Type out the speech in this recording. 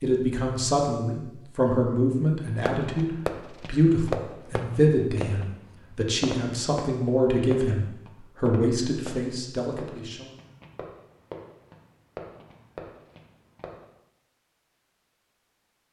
It had become suddenly, from her movement and attitude, beautiful and vivid to him that she had something more to give him. Her wasted face delicately shone.